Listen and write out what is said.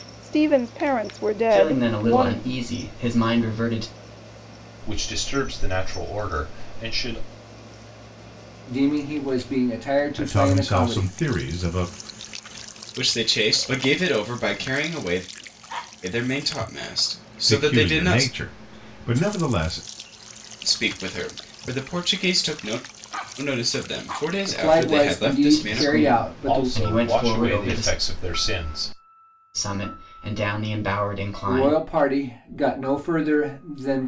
Stephen's parents were dead. Feeling then a little uneasy, his mind reverted, which disturbs the natural order, and should... Deeming he was being attired to play in a comedy. Some theories of a... which they chased, but gave it over by carrying away their main topmast, so that they did not... nature, but nevertheless... speak with her, for the Portuguese took no notice of them. 4 days after they had left this man also wash away the effects of their sins. Summit and down the embowered incline. The royal party got no further than